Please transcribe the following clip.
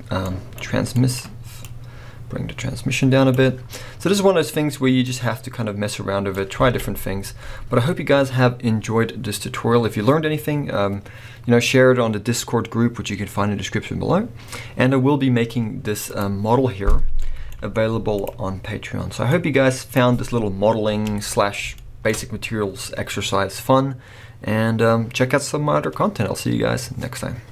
bring the transmission down a bit. So this is one of those things where you just have to kind of mess around with it, try different things. But I hope you guys have enjoyed this tutorial. If you learned anything, share it on the Discord group, which you can find in the description below. And I will be making this model here available on Patreon. So I hope you guys found this little modeling / basic materials exercise fun, and check out some other content. I'll see you guys next time.